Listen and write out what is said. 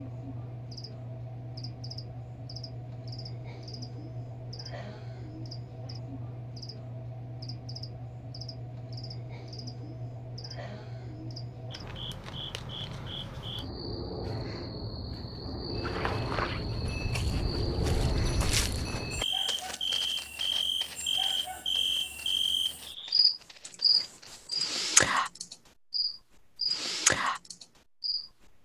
(no speech)